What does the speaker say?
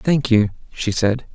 "Thank you," she said.